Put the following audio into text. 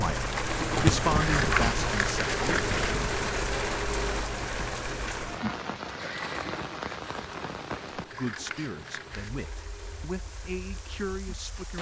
responding to Bastion's second. Good spirits and wit, with a curious flicker